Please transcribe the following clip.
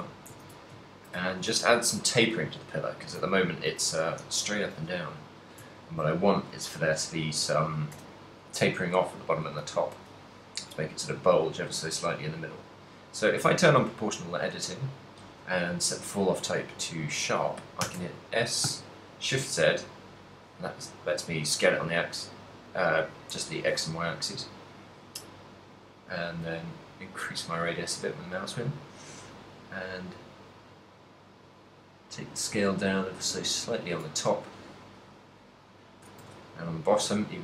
and just add some tapering to the pillow, because at the moment it's straight up and down. And what I want is for there to be some tapering off at the bottom and the top to make it sort of bulge ever so slightly in the middle. So if I turn on proportional editing and set the fall off type to sharp, I can hit S, Shift Z, and that lets me scale it on the X, just the X and Y axes, and then increase my radius a bit with the mouse wheel, and take the scale down ever so slightly on the top, and on the bottom, even